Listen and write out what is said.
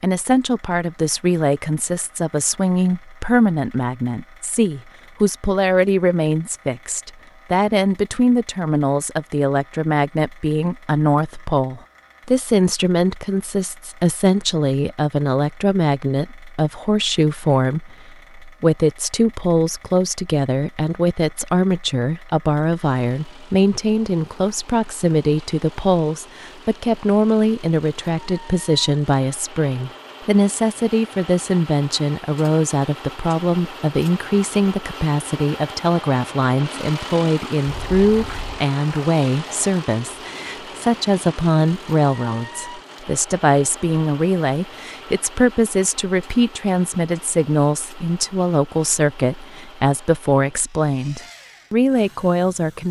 An essential part of this relay consists of a swinging, permanent magnet, C, whose polarity remains fixed, that end between the terminals of the electromagnet being a north pole. This instrument consists essentially of an electromagnet of horseshoe form, with its two poles close together and with its armature, a bar of iron, maintained in close proximity to the poles, but kept normally in a retracted position by a spring. The necessity for this invention arose out of the problem of increasing the capacity of telegraph lines employed in through and way service, such as upon railroads. This device being a relay, its purpose is to repeat transmitted signals into a local circuit, as before explained. Relay coils are